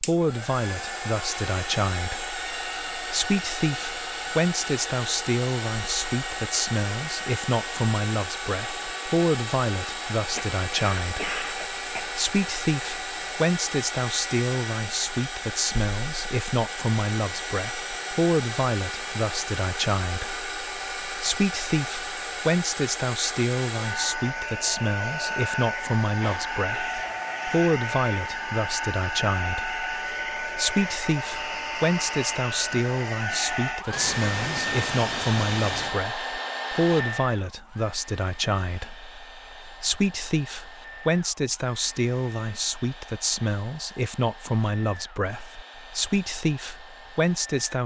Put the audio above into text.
Forward, violet, thus did I chide. Sweet thief, whence didst thou steal thy sweet that smells, if not from my love's breath? Forward, violet, thus did I chide. Sweet thief, whence didst thou steal thy sweet that smells, if not from my love's breath? Forward, violet, thus did I chide. Sweet thief, whence didst thou steal thy sweet that smells, if not from my love's breath? Forward, violet, thus did I chide. Sweet thief, whence didst thou steal thy sweet that smells, if not from my love's breath? Forward, violet, thus did I chide. Sweet thief, whence didst thou steal thy sweet that smells, if not from my love's breath? Sweet thief, whence didst thou